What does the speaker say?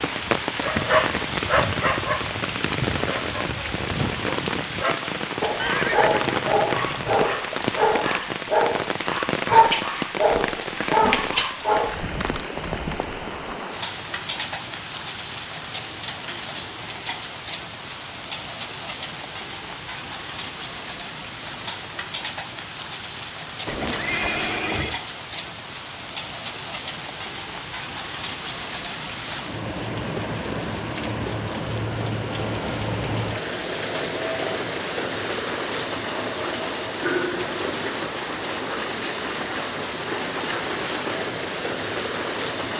(no speech)